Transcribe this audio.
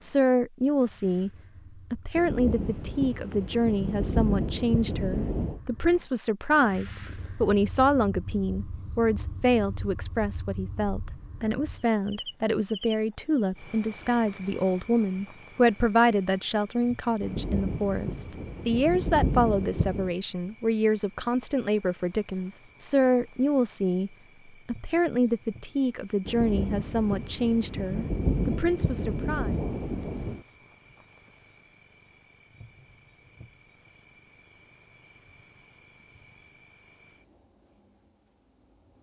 Sir, you will see. Apparently the fatigue of the journey has somewhat changed her." The Prince was surprised, but when he saw Longue Epine, words failed to express what he felt. Then it was found that it was the Fairy Tulip in disguise of the old woman, who had provided that sheltering cottage in the forest. The years that followed this separation were years of constant labor for Dickens. "Sir, you will see. Apparently the fatigue of the journey has somewhat changed her." The Prince was surprised.